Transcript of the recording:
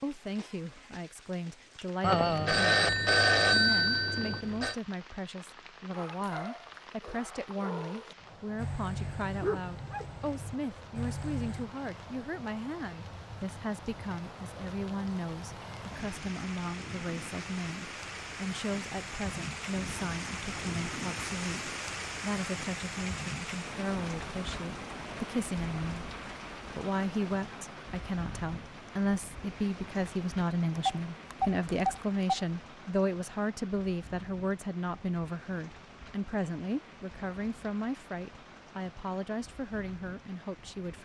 "Oh, thank you," I exclaimed, delighted. And then, to make the most of my precious little while, I pressed it warmly, whereupon she cried out loud, "Oh, Smith, you are squeezing too hard. You hurt my hand." This has become, as everyone knows, a custom among the race of men, and shows at present no sign of becoming obsolete. That is a touch of nature I can thoroughly appreciate. The kissing, I mean. But why he wept, I cannot tell, unless it be because he was not an Englishman. And of the exclamation, though it was hard to believe that her words had not been overheard. And presently, recovering from my fright, I apologized for hurting her and hoped she would